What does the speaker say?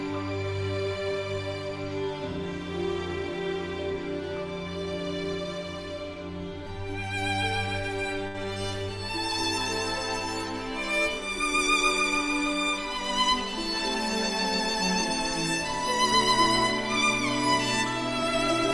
(no speech)